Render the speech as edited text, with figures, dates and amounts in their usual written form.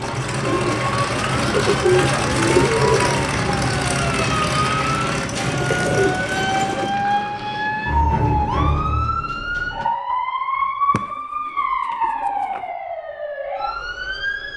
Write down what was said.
(no speech)